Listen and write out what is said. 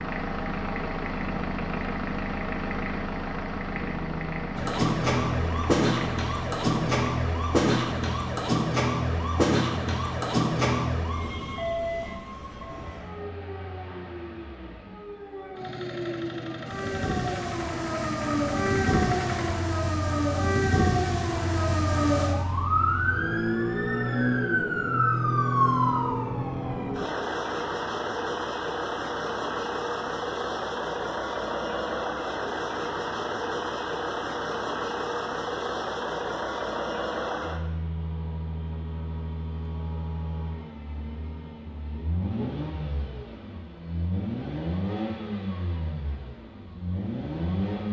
(no speech)